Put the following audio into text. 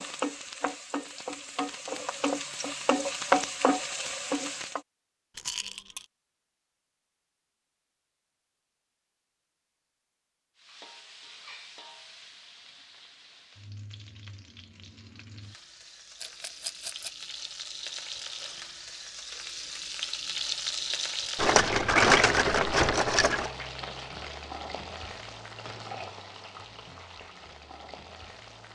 (no speech)